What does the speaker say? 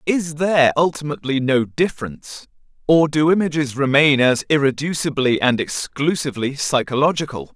Is there ultimately no difference? Or do images remain as irreducibly and exclusively psychological?